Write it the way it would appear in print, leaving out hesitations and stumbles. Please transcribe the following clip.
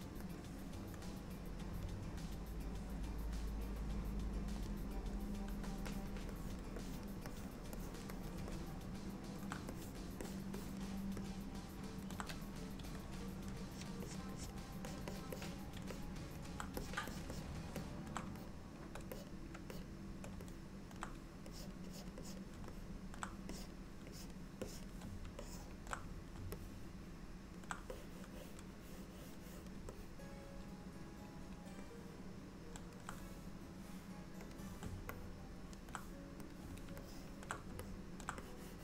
(no speech)